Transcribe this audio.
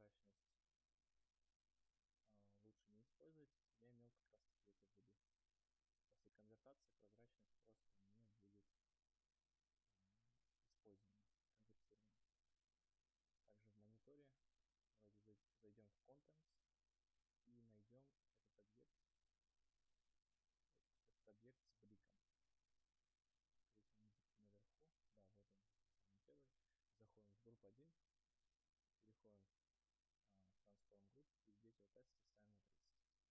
лучше не используйте, тогда email как раз таки это будет. После конвертации прозрачность просто не будет использована, конвертирована. Также в мониторе давайте зайдем в Contents и найдем этот объект с бликом. Скорее всего, он где-то наверху. Да, вот он, самый первый. Заходим в группу 1, переходим в Transform Group и здесь вот text ставим на 30.